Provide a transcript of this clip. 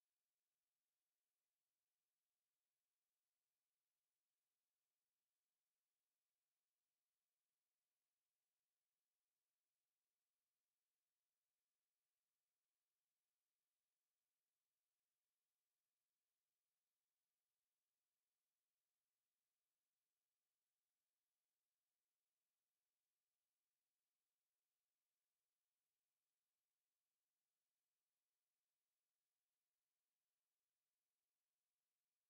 (no speech)